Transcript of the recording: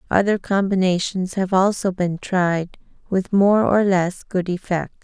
Other combinations have also been tried with more or less good effect.